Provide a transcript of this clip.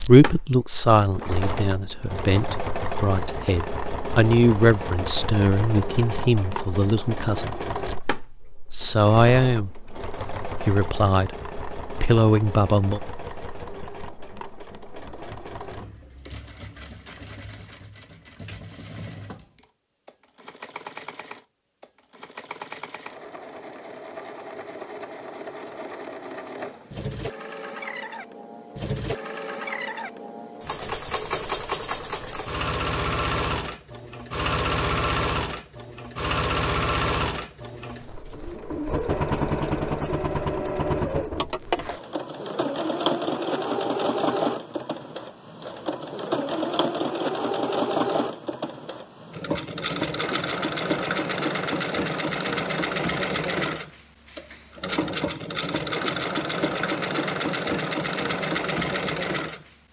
Rupert looked silently down at her bent, bright head, a new reverence stirring within him for the little cousin. "So I am," he replied, pillowing Baba more.